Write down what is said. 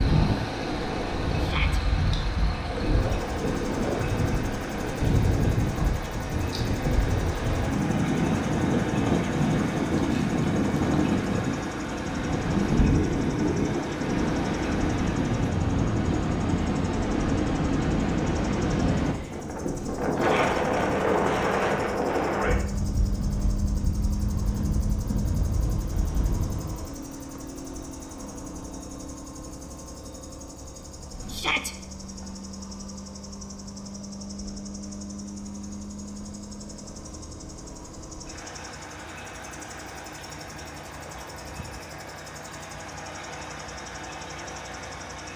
Shit!